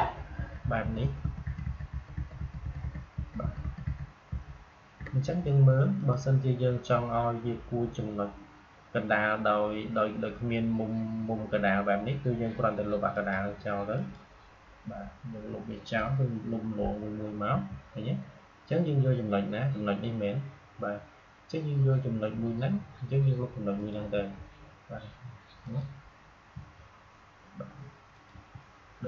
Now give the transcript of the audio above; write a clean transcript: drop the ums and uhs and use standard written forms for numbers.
แบบนี้mình chắc chắn mới bảo sân chơi dân trong ao về cua chừng là cần đào đòi miền mùng cần đàoแบบนี้คือยังcònเป็นลมกระดาษchào đó và lục bị cháo thì lùm lộ mùi máu thấy nhé chắc nhưng vô chùm lệnh ná chùm lệnh đi mến và chắc nhưng vô chùm lệnh mùi nắng chắc nhưng vô chùm lệnh mùi năng tờ và